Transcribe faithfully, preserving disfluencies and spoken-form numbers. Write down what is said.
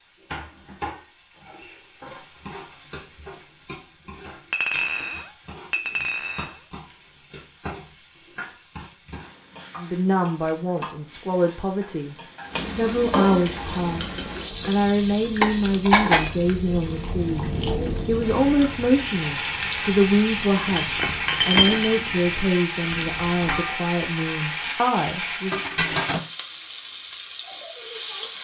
benumbed by want and squalid poverty. Several hours passed, and I remained near my window gazing on the sea. It was almost motionless, for the winds were hushed, and all nature reposed under the eye of the quiet moon. I was